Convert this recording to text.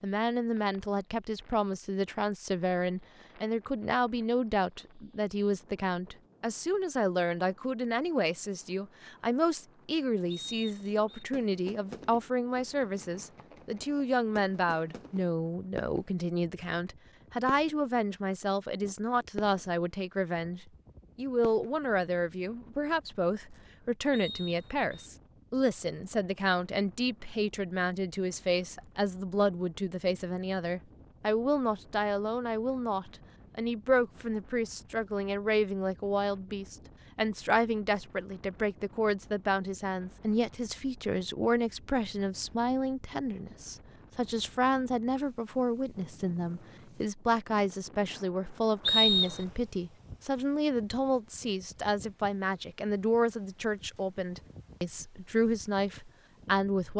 The man in the mantle had kept his promise to the Transteverin, and there could now be no doubt that he was the Count. As soon as I learned I could in any way assist you, I most eagerly seized the opportunity of offering my services. The two young men bowed. No, no, continued the Count. Had I to avenge myself, it is not thus I would take revenge. You will, one or other of you, perhaps both, return it to me at Paris. Listen, said the Count, and deep hatred mounted to his face, as the blood would to the face of any other. I will not die alone, I will not. And he broke from the priest, struggling and raving like a wild beast, and striving desperately to break the cords that bound his hands. And yet his features wore an expression of smiling tenderness, such as Franz had never before witnessed in them. His black eyes especially were full of kindness and pity. Suddenly the tumult ceased, as if by magic, and the doors of the church opened. He drew his knife, and with